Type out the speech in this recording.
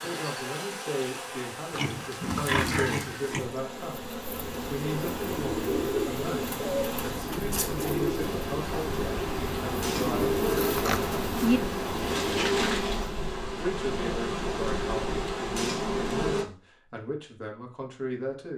For example, when you say the handling, the supplier experience is written about time, we need nothing more than that. Experience continues in the household and the trial. Which of the events are very healthy and which of them are contrary thereto?